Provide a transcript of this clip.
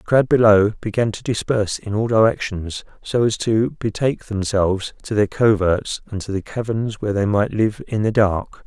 crowd below began to disperse in all directions, so as to betake themselves to their coverts and to the caverns where they might live in the dark.